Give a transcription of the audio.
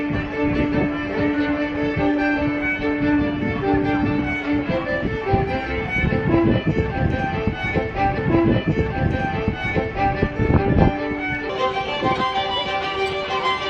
(no speech)